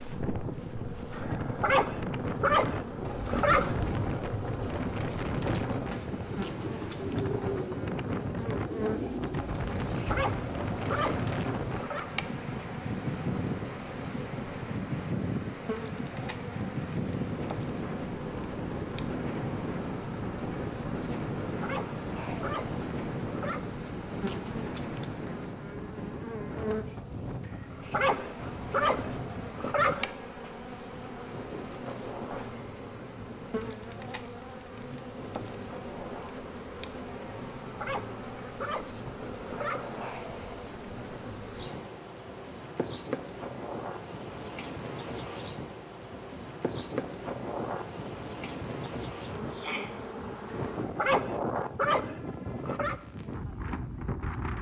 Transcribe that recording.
(no speech)